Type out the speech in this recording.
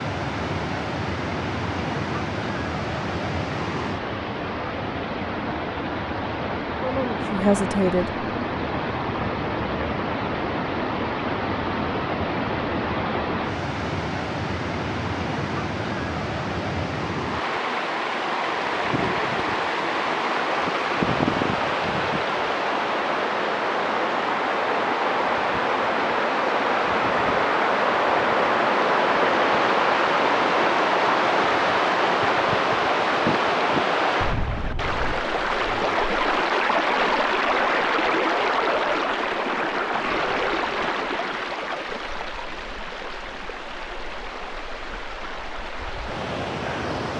She hesitated.